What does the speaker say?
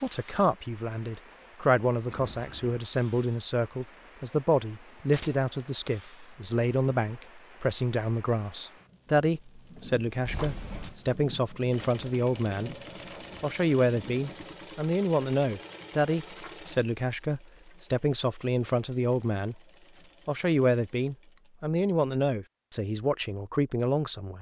"What a carp you've landed!" cried one of the Cossacks who had assembled in a circle as the body, lifted out of the skiff, was laid on the bank, pressing down the grass. "Daddy," said Lukashka, stepping softly in front of the old man, "I'll show you where they've been. I'm the only one to know." "Daddy," said Lukashka, stepping softly in front of the old man, "I'll show you where they've been. I'm the only one to know. So he's watching or creeping along somewhere."